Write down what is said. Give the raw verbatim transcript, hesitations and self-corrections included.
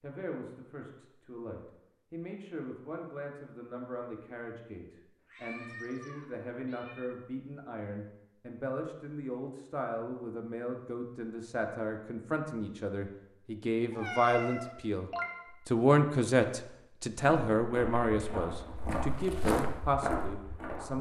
Kaveh was the first to alight. He made sure with one glance of the number on the carriage gate, and raising the heavy knocker of beaten iron, embellished in the old style with a male goat and a satyr confronting each other, he gave a violent peal, to warn Cosette, to tell her where Marius was, to give her, possibly, some